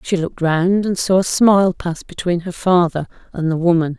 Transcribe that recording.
She looked round and saw a smile pass between her father and the woman.